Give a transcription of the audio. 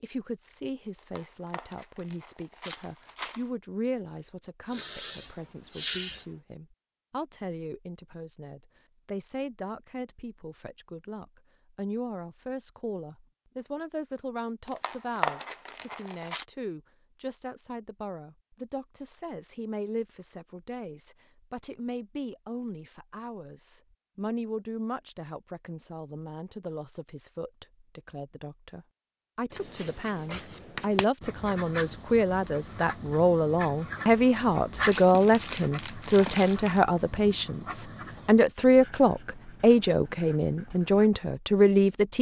If you could see his face light up when he speaks of her, you would realise what a comfort her presence would be to him." "I'll tell you," interposed Ned. "They say dark-haired people fetch good luck, and you are our first caller. There's one of those little round tots of ours sitting there, too, just outside the burrow. The doctor says he may live for several days, but it may be only for hours." "Money will do much to help reconcile the man to the loss of his foot," declared the doctor. I took to the pans. I love to climb on those queer ladders that roll along. Heavy heart, the girl left him to attend to her other patients, and at 3 o'clock Ajo came in and joined her to relieve the